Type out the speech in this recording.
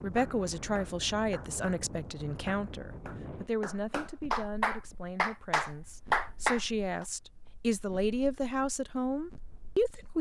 Rebecca was a trifle shy at this unexpected encounter, but there was nothing to be done but explain her presence, so she asked, "Is the lady of the house at home?" "You think